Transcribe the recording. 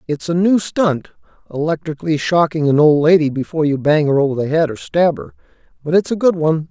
It's a new stunt, electrically shocking an old lady before you bang her over the head or stab her, but it's a good one.